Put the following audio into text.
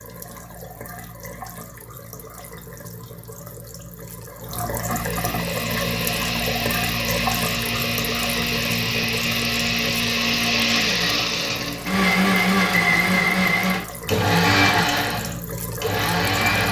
(no speech)